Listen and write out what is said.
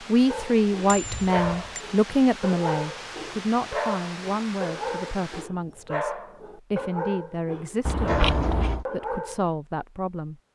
We three white men, looking at the Malay, could not find one word to the purpose amongst us, if indeed there existed a word that could solve that problem.